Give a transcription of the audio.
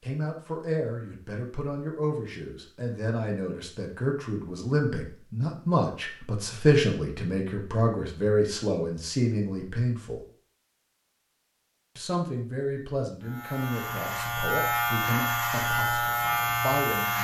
came out for air, you'd better put on your overshoes. And then I noticed that Gertrude was limping, not much, but sufficiently to make her progress very slow and seemingly painful. Something very pleasant in coming across a poet who can apostrophize Byron